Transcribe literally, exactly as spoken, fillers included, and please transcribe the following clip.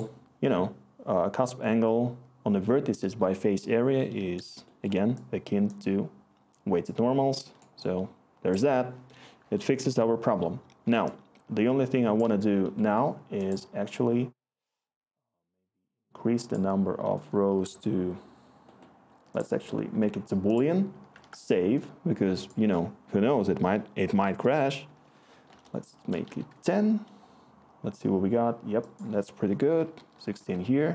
you know, uh, cusp angle on the vertices by face area is, again, akin to weighted normals. So there's that. It fixes our problem. Now, the only thing I want to do now is actually increase the number of rows to, let's actually make it to Boolean, save, because, you know, who knows, it might, it might crash. Let's make it ten. Let's see what we got. Yep, that's pretty good. sixteen here.